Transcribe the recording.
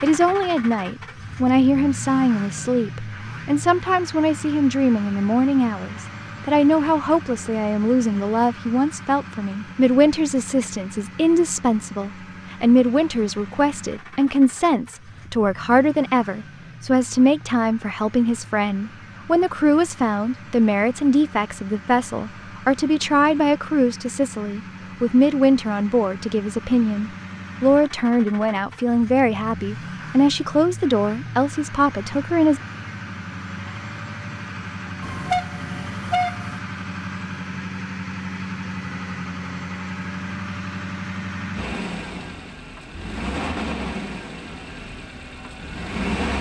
It is only at night, when I hear him sighing in his sleep, and sometimes when I see him dreaming in the morning hours, that I know how hopelessly I am losing the love he once felt for me. Midwinter's assistance is indispensable, and Midwinter is requested and consents to work harder than ever so as to make time for helping his friend. When the crew is found, the merits and defects of the vessel are to be tried by a cruise to Sicily, with Midwinter on board to give his opinion. Laura turned and went out feeling very happy, and as she closed the door, Elsie's papa took her in his...